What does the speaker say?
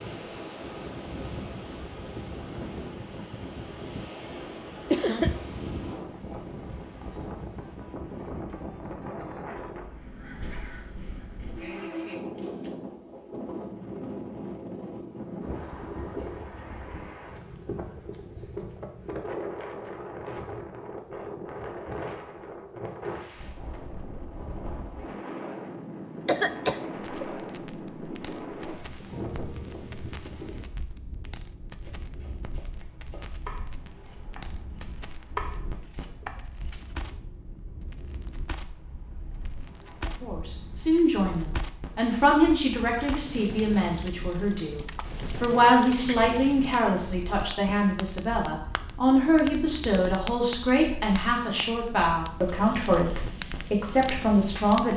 Soon joined them, and from him she directly received the amends which were her due. For while he slightly and carelessly touched the hand of Isabella, on her he bestowed a whole scrape and half a short bow. Account for it, except from the strong